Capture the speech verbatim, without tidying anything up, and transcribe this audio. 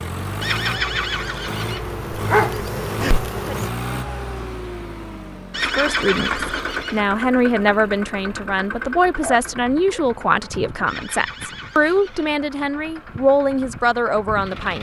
First remix. Now, Henry had never been trained to run, but the boy possessed an unusual quantity of common sense. True, demanded Henry, rolling his brother over on the pine